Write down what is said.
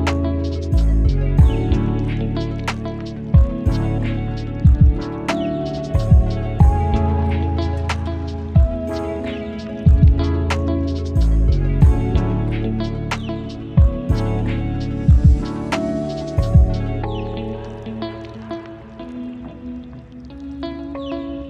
(no speech)